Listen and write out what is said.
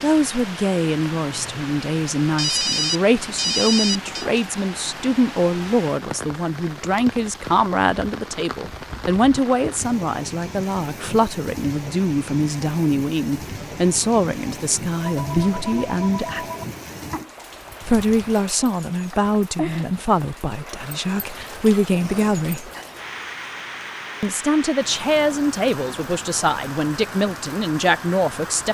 Those were gay and roistering days and nights when the greatest yeoman, tradesman, student, or lord was the one who drank his comrade under the table, and went away at sunrise like a lark, fluttering with dew from his downy wing, and soaring into the sky of beauty and acting. Frederic Larsan and I bowed to him, and followed by Daddy Jacques, we regained the gallery. Instanter, the chairs and tables were pushed aside when Dick Milton and Jack Norfolk stepped